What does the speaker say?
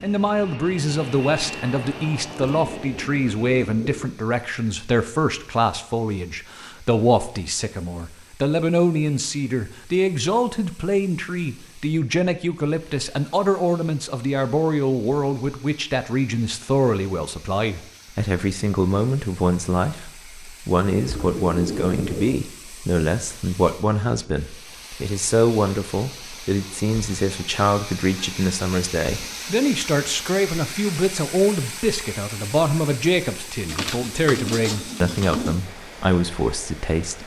In the mild breezes of the west and of the east, the lofty trees wave in different directions their first-class foliage. The wafty sycamore, the Lebanonian cedar, the exalted plane tree, the eugenic eucalyptus, and other ornaments of the arboreal world with which that region is thoroughly well supplied. At every single moment of one's life, one is what one is going to be, no less than what one has been. It is so wonderful that it seems as if a child could reach it in a summer's day. Then he starts scraping a few bits of old biscuit out of the bottom of a Jacob's tin he told Terry to bring. Nothing of them I was forced to taste.